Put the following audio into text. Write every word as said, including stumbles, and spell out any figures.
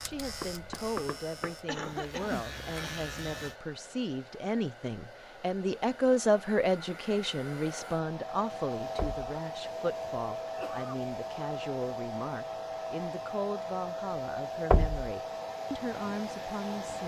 She has been told everything in the world and has never perceived anything, and the echoes of her education respond awfully to the rash footfall, I mean the casual remark, in the cold Valhalla of her memory, and her arms upon the